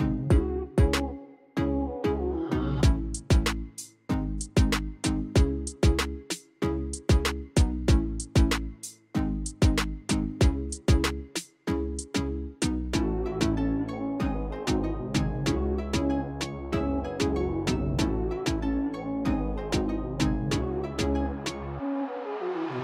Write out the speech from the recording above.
(no speech)